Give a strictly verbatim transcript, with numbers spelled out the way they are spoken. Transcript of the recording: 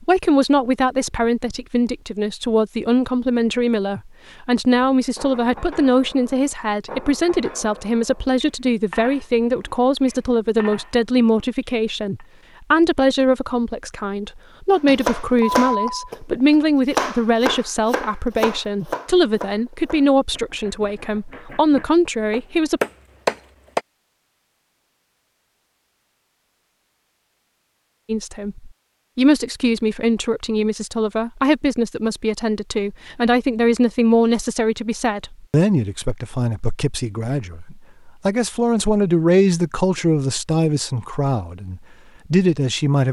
Wakem was not without this parenthetic vindictiveness towards the uncomplimentary Miller, and now Missus Tulliver had put the notion into his head, it presented itself to him as a pleasure to do the very thing that would cause Mister Tulliver the most deadly mortification, and a pleasure of a complex kind, not made up of crude malice, but mingling with it the relish of self-approbation. Tulliver, then, could be no obstruction to Wakem. On the contrary, he was a against him. You must excuse me for interrupting you, Missus Tulliver. I have business that must be attended to, and I think there is nothing more necessary to be said. Then you'd expect to find a Poughkeepsie graduate. I guess Florence wanted to raise the culture of the Stuyvesant crowd, and did it as she might have